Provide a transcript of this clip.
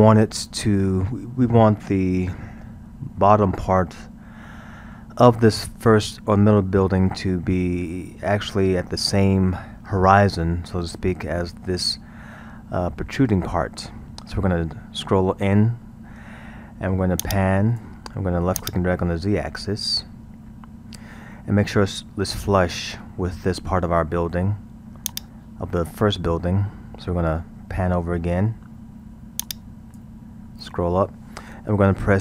We want the bottom part of this first or middle building to be actually at the same horizon, so to speak, as this protruding part. So we're going to scroll in, and we're going to pan. I'm going to left click and drag on the Z-axis and make sure it's flush with this part of our building, of the first building. So we're going to pan over again, scroll up, and we're going to press